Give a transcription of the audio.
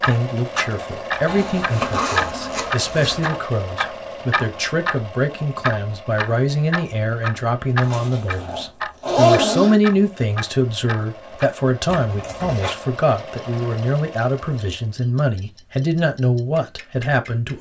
They look cheerful. Everything interests us, especially the crows, with their trick of breaking clams by rising in the air and dropping them on the boulders. There were so many new things to observe that for a time we almost forgot that we were nearly out of provisions and money and did not know what had happened to